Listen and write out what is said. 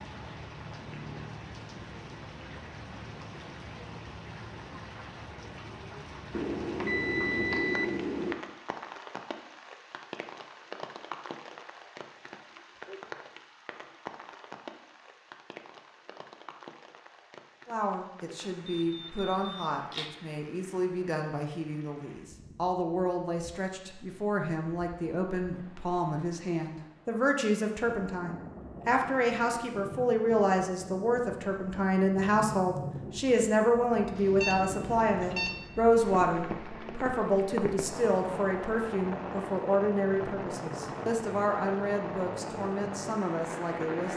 Flour, it should be put on hot, which may easily be done by heating the lees. All the world lay stretched before him like the open palm of his hand. The virtues of turpentine. After a housekeeper fully realizes the worth of turpentine in the household, she is never willing to be without a supply of it. Rose water, preferable to the distilled for a perfume or for ordinary purposes. The list of our unread books torments some of us like a list